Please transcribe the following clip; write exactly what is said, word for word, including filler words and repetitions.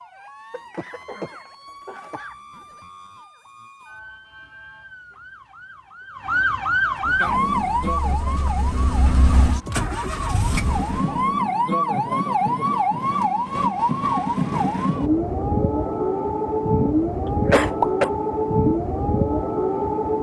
(no speech)